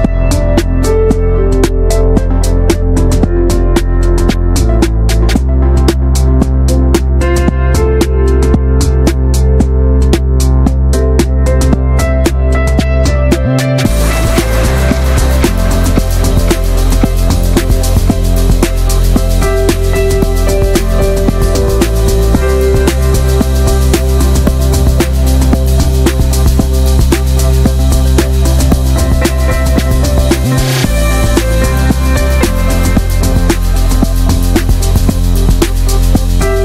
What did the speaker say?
(no speech)